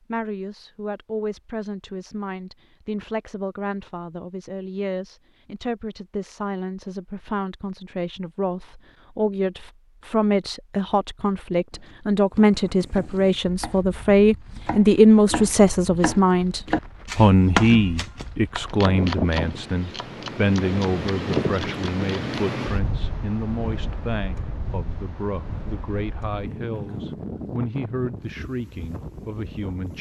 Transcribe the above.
Marius, who had always present to his mind the inflexible grandfather of his early years, interpreted this silence as a profound concentration of wrath, augured from it a hot conflict, and augmented his preparations for the fray in the inmost recesses of his mind. "Hun-he!" exclaimed Manston, bending over the freshly made footprints in the moist bank of the brook, the great high hills, when he heard the shrieking of a human